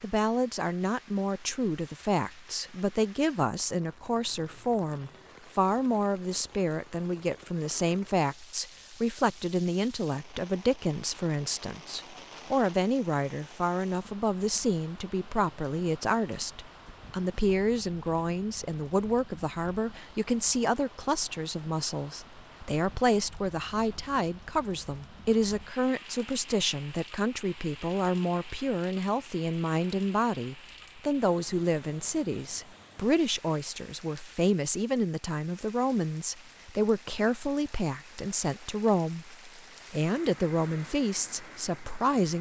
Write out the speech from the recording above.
The ballads are not more true to the facts, but they give us, in a coarser form, far more of the spirit than we get from the same facts reflected in the intellect of a Dickens, for instance, or of any writer far enough above the scene to be properly its artist. On the piers and groins and the woodwork of the harbour you can see other clusters of mussels. They are placed where the high tide covers them. It is a current superstition that country people are more pure and healthy in mind and body than those who live in cities. British oysters were famous even in the time of the Romans. They were carefully packed and sent to Rome, and at the Roman feasts surprisingly